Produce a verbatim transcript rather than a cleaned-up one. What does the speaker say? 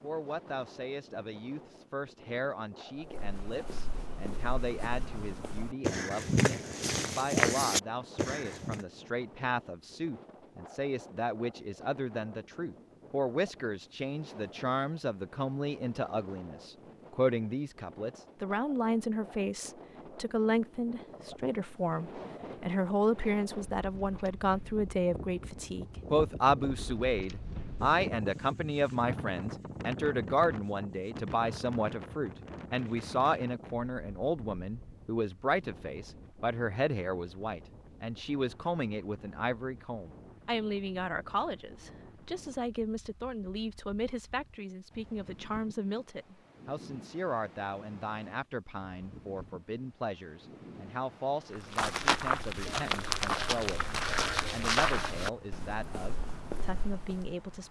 For what thou sayest of a youth's first hair on cheek and lips, and how they add to his beauty and loveliness, by Allah thou strayest from the straight path of sooth, and sayest that which is other than the truth. For whiskers change the charms of the comely into ugliness. Quoting these couplets, the round lines in her face took a lengthened, straighter form, and her whole appearance was that of one who had gone through a day of great fatigue. Quoth Abu Suwaid, I and a company of my friends entered a garden one day to buy somewhat of fruit, and we saw in a corner an old woman who was bright of face, but her head hair was white, and she was combing it with an ivory comb. I am leaving out our colleges, just as I give Mister Thornton leave to omit his factories in speaking of the charms of Milton. How sincere art thou in thine afterpine for forbidden pleasures, and how false is thy pretense of repentance from swell ways. And another tale is that of talking of being able to